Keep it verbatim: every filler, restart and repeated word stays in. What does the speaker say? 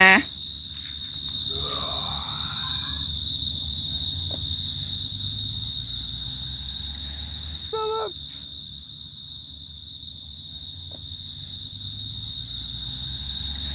Tamam.